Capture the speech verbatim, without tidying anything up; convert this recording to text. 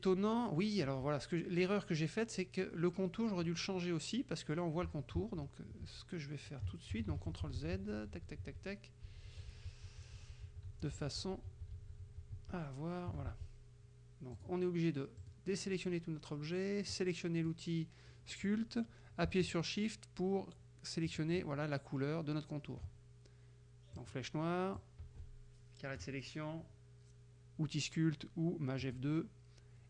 étonnant, oui, alors voilà, l'erreur que j'ai faite, c'est que le contour, j'aurais dû le changer aussi, parce que là, on voit le contour. Donc, ce que je vais faire tout de suite, donc contrôle Z, tac, tac, tac, tac, de façon à avoir, voilà. Donc, on est obligé de désélectionner tout notre objet, sélectionner l'outil Sculpt, appuyer sur Shift pour sélectionner, voilà, la couleur de notre contour. Donc, flèche noire, carré de sélection, outil Sculpt ou Maj F deux.